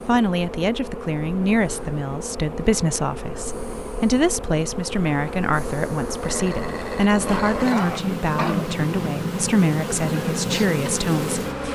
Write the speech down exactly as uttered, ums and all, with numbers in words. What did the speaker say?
Finally, at the edge of the clearing, nearest the mills, stood the business office, and to this place Mister Merrick and Arthur at once proceeded. And as the hardware merchant bowed and turned away, Mister Merrick said in his cheeriest tones,